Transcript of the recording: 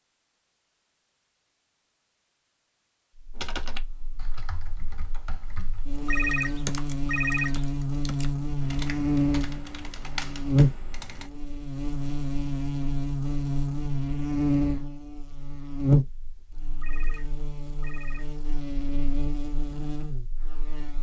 (no speech)